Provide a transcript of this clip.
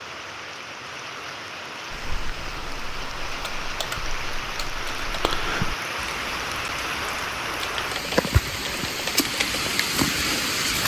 (no speech)